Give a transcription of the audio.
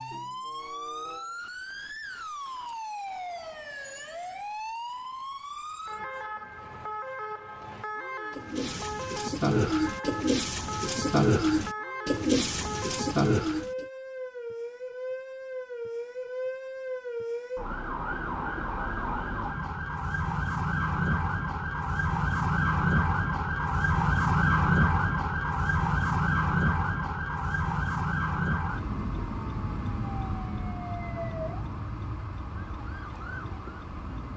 (no speech)